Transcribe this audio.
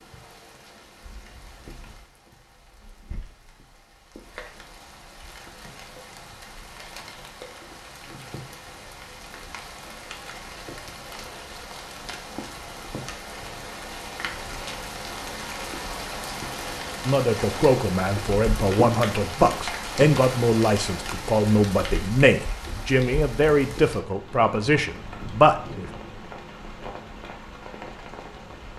Mother took Crocoman for him for $100 and got no license to call nobody name. Jimmy a very difficult proposition, but